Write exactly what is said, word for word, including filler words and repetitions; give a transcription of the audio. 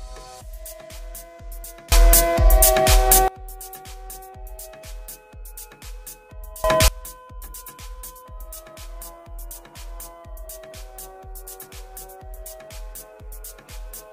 (no speech)